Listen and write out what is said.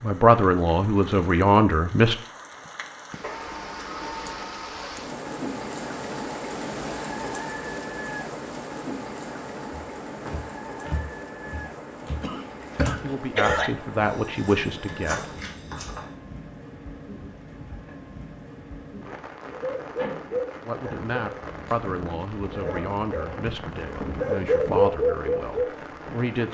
My brother-in-law, who lives over yonder, will be asking for that which he wishes to get. What would it matter? Brother-in-law, who lives over yonder, Mr. Dale, knows your father very well, where he did